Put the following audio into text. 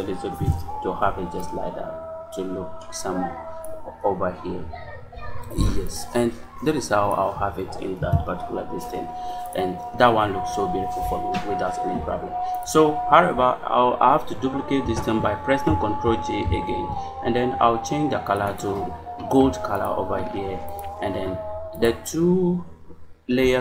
a little bit to have it just like that to look some over here. Yes, and that is how I'll have it in that particular distance, and that one looks so beautiful for me without any problem. So however, I'll have to duplicate this thing by pressing Ctrl J again, and then I'll change the color to gold color over here, and then the 2 layers